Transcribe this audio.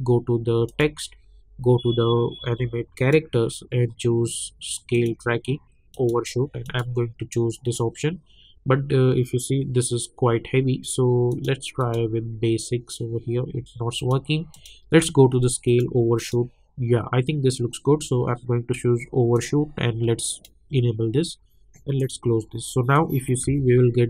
go to the text, go to the animate characters and choose scale tracking, overshoot, and I'm going to choose this option. But if you see, this is quite heavy, so let's try with basics. Over here it's not working. Let's go to the scale, overshoot. Yeah, I think this looks good, so I'm going to choose overshoot and let's enable this and let's close this. So now if you see, we will get